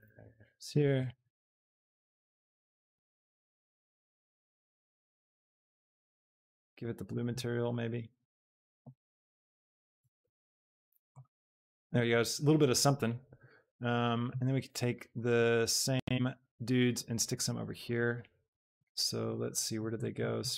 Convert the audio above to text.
Here. Give it the blue material, maybe. There you go, it's a little bit of something. And then we could take the same dudes and stick some over here. So let's see, where did they go?